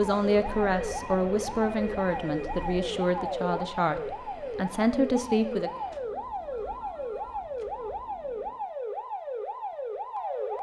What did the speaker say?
It was only a caress or a whisper of encouragement that reassured the childish heart and sent her to sleep with a